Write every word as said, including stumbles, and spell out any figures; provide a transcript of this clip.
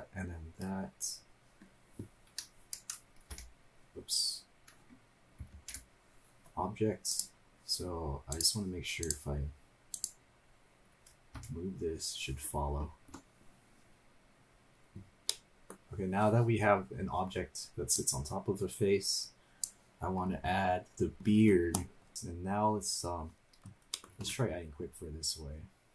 and then that. Oops. Objects. So I just want to make sure if I move this, it should follow. Okay, now that we have an object that sits on top of the face, I want to add the beard. And now let's um let's try adding quick for this way.